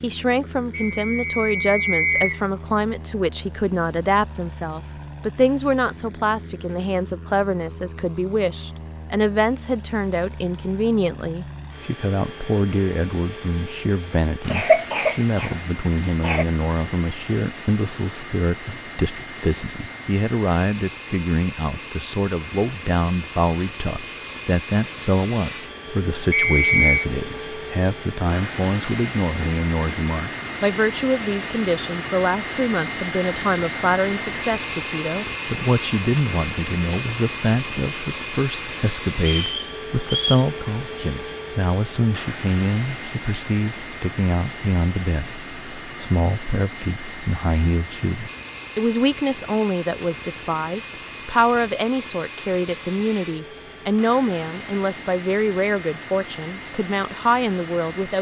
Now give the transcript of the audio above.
He shrank from condemnatory judgments as from a climate to which he could not adapt himself. But things were not so plastic in the hands of cleverness as could be wished, and events had turned out inconveniently. She cut out poor dear Edward from sheer vanity. She meddled between him and Leonora from a sheer imbecile spirit of district visiting. He had arrived at figuring out the sort of low-down Bowery tough that fellow was, for the situation as it is. Half the time Florence would ignore Leonora's remark. By virtue of these conditions, the last 3 months had been a time of flattering success to Tito. But what she didn't want me to know was the fact of her first escapade with the fellow called Jimmy. Now, as soon as she came in, she perceived, sticking out beyond the bed, a small pair of feet in high-heeled shoes. It was weakness only that was despised. Power of any sort carried its immunity, and no man, unless by very rare good fortune, could mount high in the world without